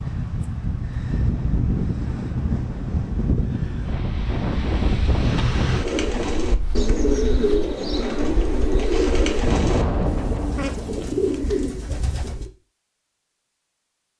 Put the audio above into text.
(no speech)